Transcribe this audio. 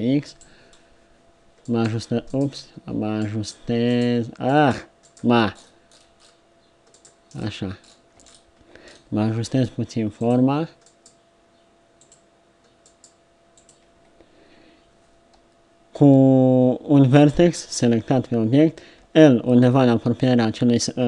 X. Majusten, majusten, așa. Mă ajustez puțin forma. Cu un vertex selectat pe obiect, L undeva în apropierea acelui